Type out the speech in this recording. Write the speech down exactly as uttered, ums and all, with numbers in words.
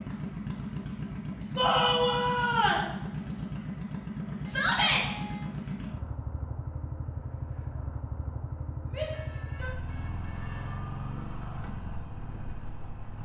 Boa! Stop it!